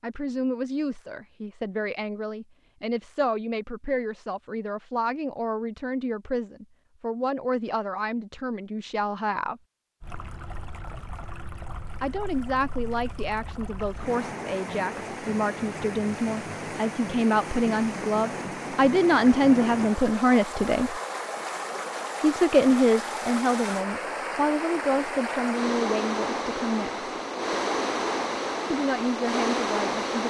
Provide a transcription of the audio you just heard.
"I presume it was you, sir," he said very angrily, "and if so, you may prepare yourself for either a flogging or a return to your prison, for one or the other I am determined you shall have." "I don't exactly like the actions of those horses, Ajax," remarked Mr. Dinsmore, as he came out putting on his gloves. "I did not intend to have them put in harness today." He took it in his and held it a moment, while the little girl stood tremblingly waiting for it to come next. "You do not use your hands as I